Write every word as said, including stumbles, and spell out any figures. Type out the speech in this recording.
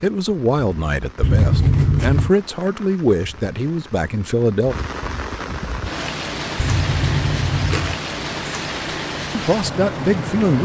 It was a wild night at the best, and Fritz heartily wished that he was back in Philadelphia. Boss got big feeling